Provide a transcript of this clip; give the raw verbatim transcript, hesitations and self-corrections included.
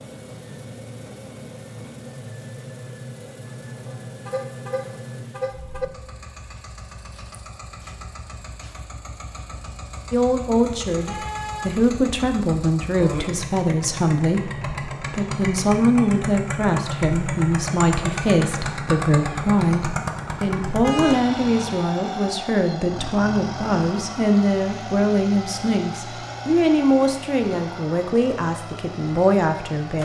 The old orchard, the hoopoe trembled and drooped his feathers humbly, but when someone would have grasped him in his mighty fist, the bird cried. In all the land of Israel was heard the twang of bows and the whirling of snakes. "Do you any more string, Uncle Wiggily?" asked the kitten boy after a bit.